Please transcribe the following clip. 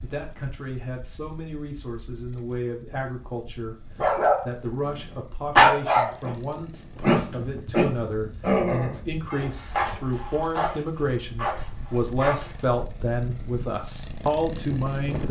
that country had so many resources in the way of agriculture that the rush of population from one part of it to another and its increase through foreign immigration was less felt than with us. Called to mind